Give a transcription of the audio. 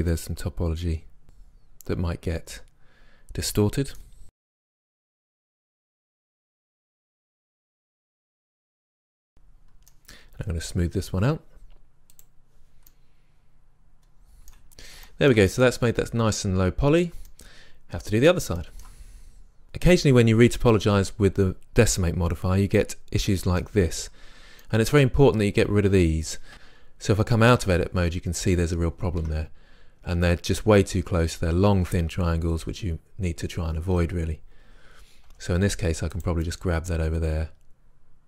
There's some topology that might get distorted. I'm going to smooth this one out. There we go, so that's made that nice and low poly. Have to do the other side. Occasionally when you retopologize with the decimate modifier, you get issues like this. And it's very important that you get rid of these. So if I come out of edit mode, you can see there's a real problem there. And they're just way too close. They're long, thin triangles, which you need to try and avoid, really. So in this case, I can probably just grab that over there